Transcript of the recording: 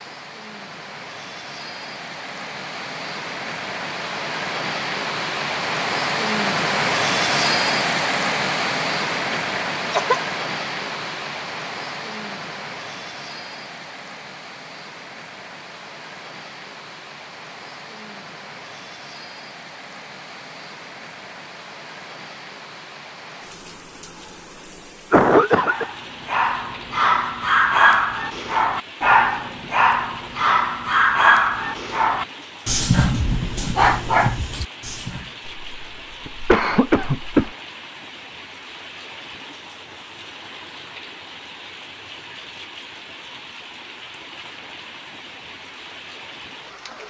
Mm. Mm. Mm. Mm.